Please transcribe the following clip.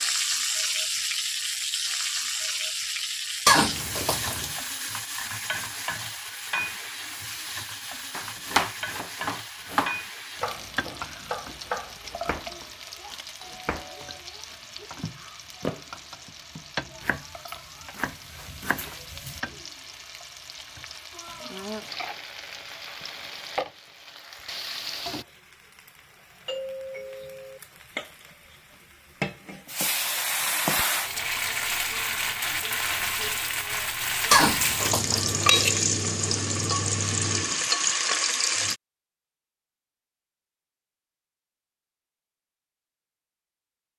(no speech)